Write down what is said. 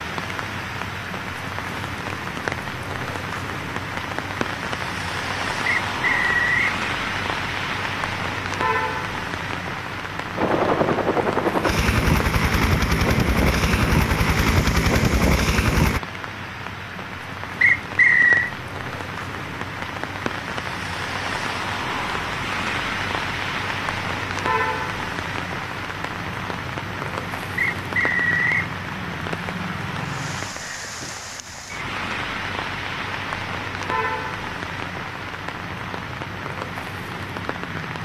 (no speech)